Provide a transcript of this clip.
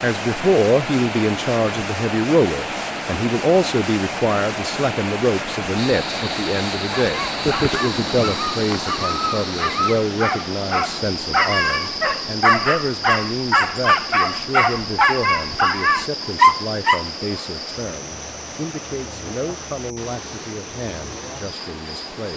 As before, he will be in charge of the heavy roller, and he will also be required to slacken the ropes of the net at the end of the day. But this will develop preys upon Claudio's well-recognized sense of honor, and endeavors by means of that to ensure him beforehand from the acceptance of life on baser terms, indicates no coming laxity of hand just in this place.